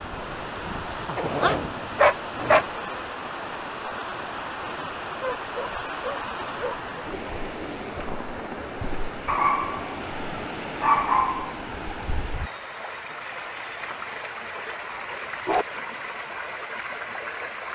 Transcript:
(no speech)